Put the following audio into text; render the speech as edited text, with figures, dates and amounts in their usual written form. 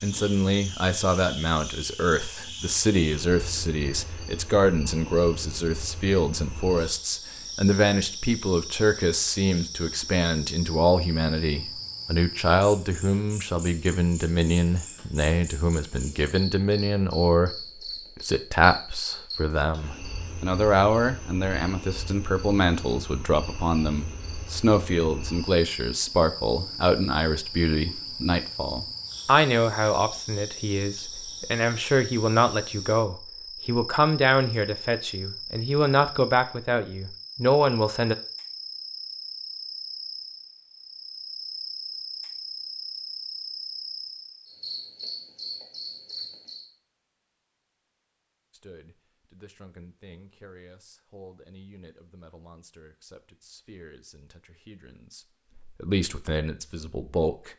And suddenly I saw that mount as earth, the city as earth's cities, its gardens and groves as earth's fields and forests, and the vanished people of Cherkis seemed to expand into all humanity. A new child to whom shall be given dominion, nay, to whom has been given dominion, or is it taps for them? Another hour, and their amethyst and purple mantles would drop upon them. Snowfields and glaciers sparkle out in irised beauty. Nightfall. I know how obstinate he is, and am sure he will not let you go. He will come down here to fetch you, and he will not go back without you. No one will send a... Did the shrunken thing carry us hold any unit of the metal monster except its spheres and tetrahedrons, at least within its visible bulk?